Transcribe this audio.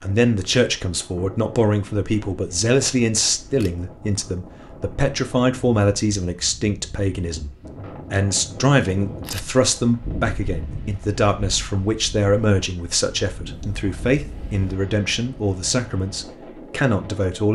And then the church comes forward, not borrowing from the people, but zealously instilling into them the petrified formalities of an extinct paganism, and striving to thrust them back again into the darkness from which they are emerging with such effort, and through faith in the redemption or the sacraments cannot devote all